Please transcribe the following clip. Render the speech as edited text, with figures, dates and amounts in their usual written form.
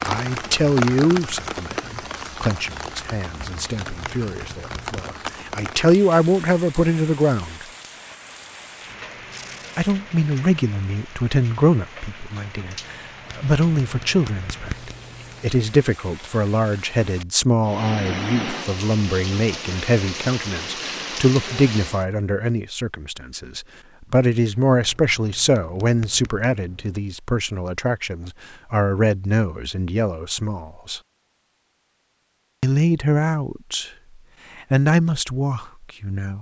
I tell you, said the man, clenching his hands and stamping furiously on the floor, I tell you I won't have her put into the ground. I don't mean a regular mute to attend grown-up people, my dear, but only for children's practice. It is difficult for a large-headed, small-eyed youth of lumbering make and heavy countenance to look dignified under any circumstances, but it is more especially so when superadded to these personal attractions are a red nose and yellow smalls. I laid her out, and I must walk, you know.